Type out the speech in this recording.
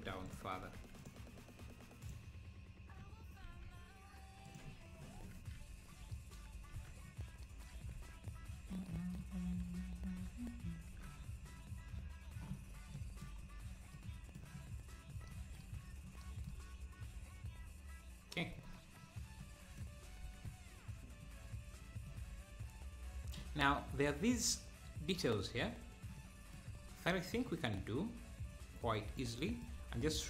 Brown Father. Okay. Now there are these details here that I think we can do quite easily. I'm just